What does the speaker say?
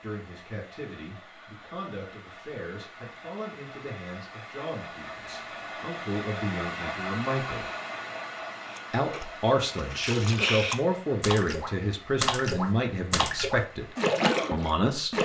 During his captivity, the conduct of affairs had fallen into the hands of John Theus, uncle of the young Emperor Michael. Alp Arslan showed himself more forbearing to his prisoner than might have been expected. Romanus,